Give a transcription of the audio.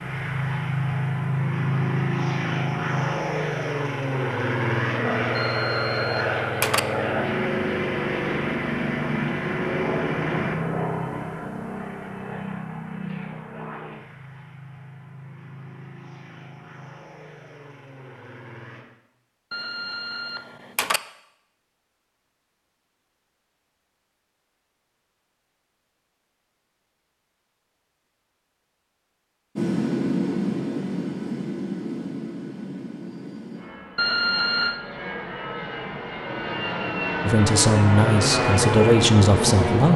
Even to some nice considerations of self-love.